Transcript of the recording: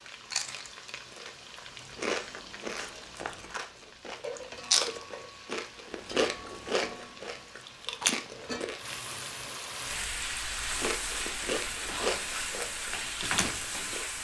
(no speech)